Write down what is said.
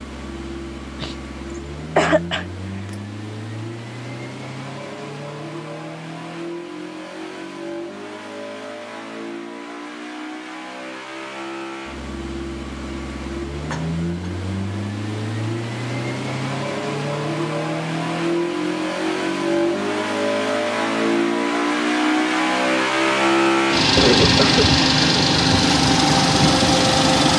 (no speech)